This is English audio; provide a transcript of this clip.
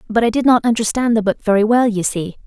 But I did not understand the book very well, you see.